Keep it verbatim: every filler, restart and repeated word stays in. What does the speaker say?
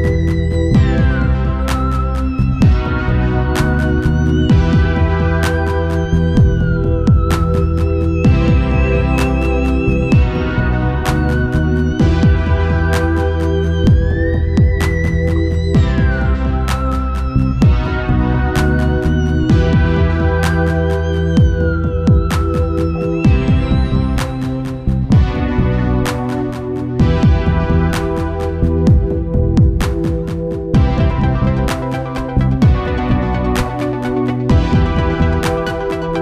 (no speech)